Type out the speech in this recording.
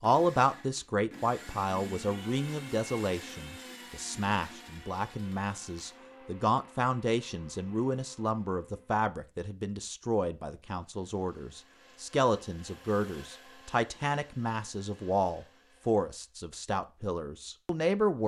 All about this great white pile was a ring of desolation, the smashed and blackened masses, the gaunt foundations and ruinous lumber of the fabric that had been destroyed by the council's orders, skeletons of girders, titanic masses of wall, forests of stout pillars. Neighbor